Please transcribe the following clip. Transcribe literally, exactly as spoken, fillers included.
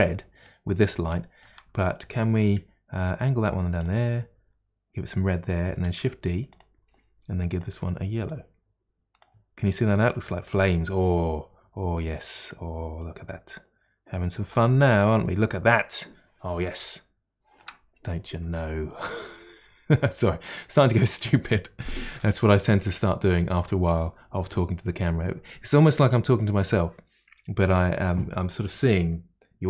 red with this light, but can we uh, angle that one down there, give it some red there, and then Shift D, and then give this one a yellow. Can you see that? That looks like flames. Oh, oh yes. Oh, look at that. Having some fun now, aren't we? Look at that. Oh yes. Don't you know? Sorry, starting to go stupid. That's what I tend to start doing after a while of talking to the camera. It's almost like I'm talking to myself, but I am I'm sort of seeing